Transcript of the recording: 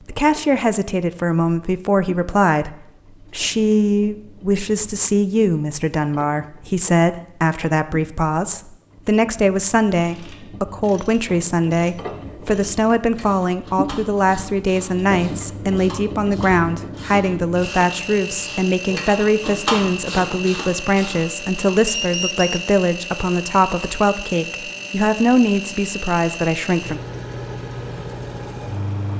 The cashier hesitated for a moment before he replied. "She wishes to see you, Mr. Dunbar," he said, after that brief pause. The next day was Sunday, a cold, wintry Sunday, for the snow had been falling all through the last 3 days and nights, and lay deep on the ground, hiding the low thatched roofs and making feathery festoons about the leafless branches until Lisford looked like a village upon the top of a 12th cake. You have no need to be surprised that I shrink from